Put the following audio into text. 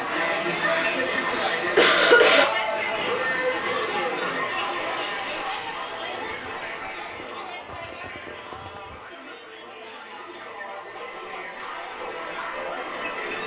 (no speech)